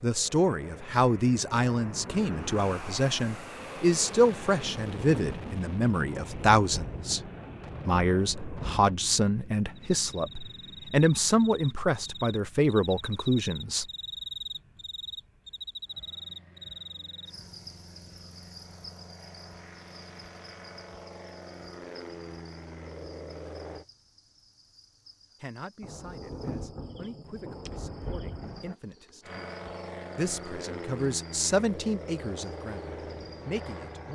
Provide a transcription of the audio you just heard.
The story of how these islands came into our possession is still fresh and vivid in the memory of thousands. Myers, Hodgson, and Hislop, and am somewhat impressed by their favorable conclusions. Cannot be cited as unequivocally supporting infinitist theory. This prison covers 17 acres of ground, making it